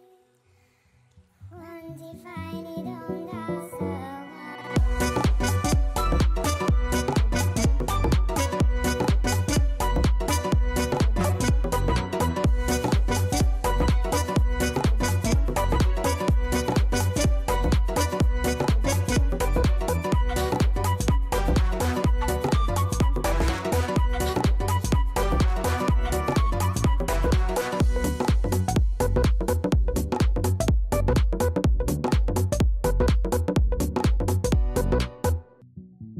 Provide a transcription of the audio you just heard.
(no speech)